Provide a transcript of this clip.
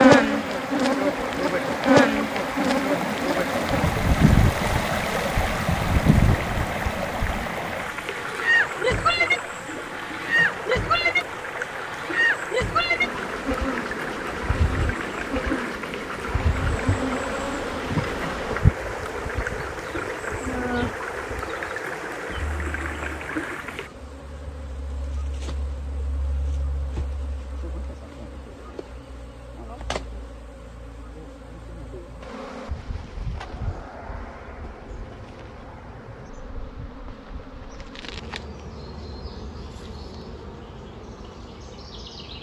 (no speech)